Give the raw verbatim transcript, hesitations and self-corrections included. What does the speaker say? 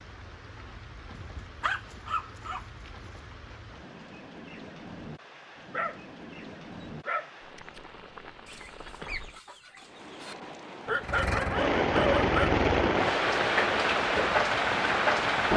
(no speech)